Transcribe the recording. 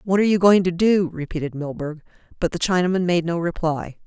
"What are you going to do?" repeated Milburgh, but the Chinaman made no reply.